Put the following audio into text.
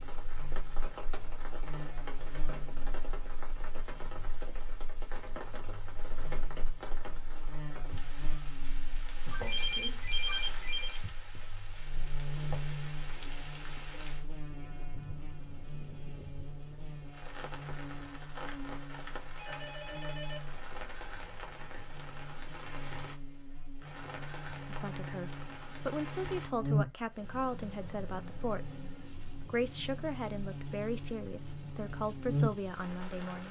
Of her, but when Sylvia told her what Captain Carlton had said about the forts, Grace shook her head and looked very serious. They called for Sylvia on Monday morning.